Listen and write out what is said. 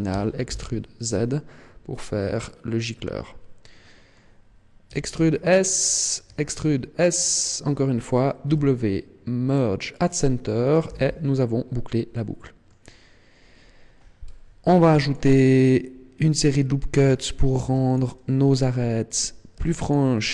Extrude Z pour faire le gicleur. Extrude S, encore une fois, W, merge at center, et nous avons bouclé la boucle. On va ajouter une série de loop cuts pour rendre nos arêtes plus franches